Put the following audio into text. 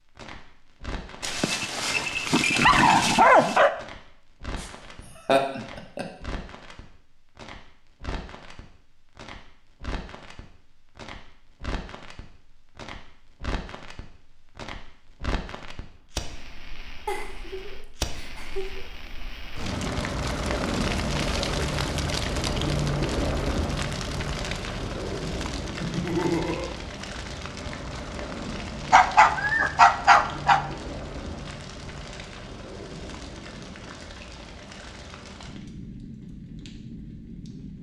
(no speech)